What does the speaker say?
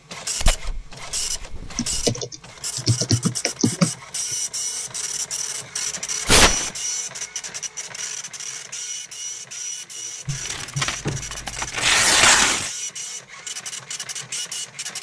(no speech)